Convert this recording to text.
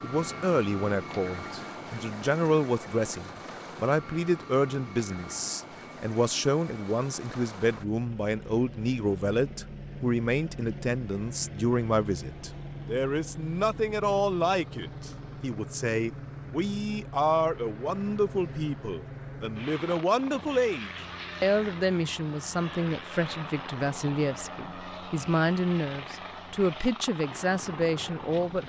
It was early when I called, and the general was dressing, but I pleaded urgent business, and was shown at once into his bedroom by an old negro valet, who remained in attendance during my visit. "There is nothing at all like it," he would say. "We are a wonderful people, and live in a wonderful age." The failure of their mission was something that fretted Viktor Vassilyevsky, his mind and nerves, to a pitch of exacerbation all but